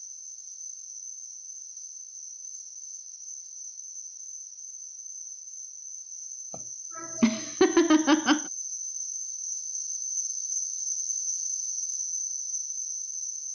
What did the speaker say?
(no speech)